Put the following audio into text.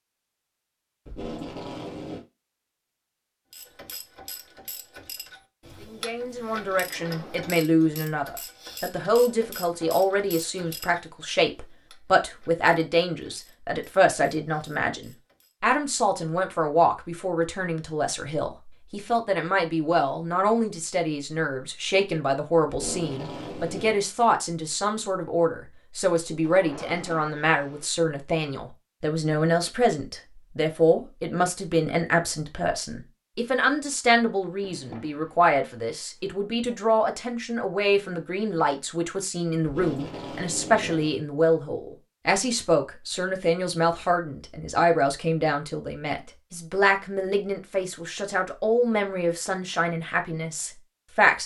It gains in one direction, it may lose in another. That the whole difficulty already assumes practical shape, but with added dangers that at first I did not imagine. Adam Salton went for a walk before returning to Lesser Hill. He felt that it might be well, not only to steady his nerves, shaken by the horrible scene, but to get his thoughts into some sort of order, so as to be ready to enter on the matter with Sir Nathaniel. There was no one else present, therefore it must have been an absent person. If an understandable reason be required for this, it would be to draw attention away from the green lights which were seen in the room, and especially in the well-hole. As he spoke, Sir Nathaniel's mouth hardened, and his eyebrows came down till they met. His black, malignant face will shut out all memory of sunshine and happiness. Facts